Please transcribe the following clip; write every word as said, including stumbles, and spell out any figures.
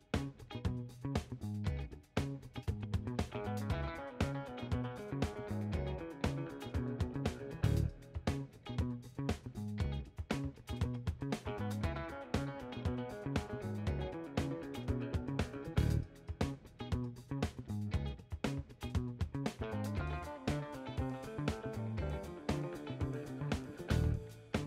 (no speech)